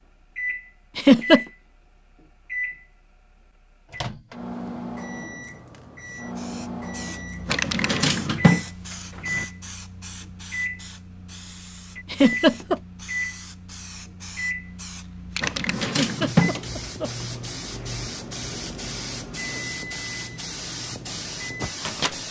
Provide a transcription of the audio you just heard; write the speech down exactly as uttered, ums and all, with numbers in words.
(no speech)